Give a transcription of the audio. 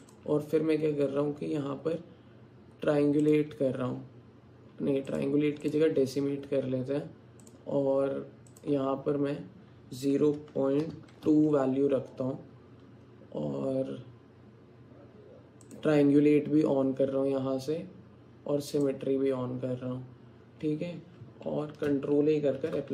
और फिर मैं क्या कर रहा हूँ कि यहाँ पर ट्रायंगुलेट कर रहा हूँ, नहीं ट्रायंगुलेट की जगह डेसिमेट कर लेते हैं और यहाँ पर मैं 0.2 वैल्यू रखता हूँ और ट्रायंगुलेट भी ऑन कर रहा हूँ यहाँ से और सिमेट्री भी ऑन कर रहा हूँ, ठीक है। और कंट्रोल ही कर